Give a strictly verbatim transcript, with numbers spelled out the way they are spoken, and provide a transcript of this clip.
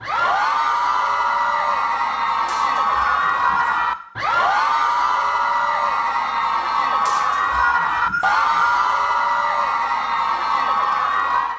(no speech)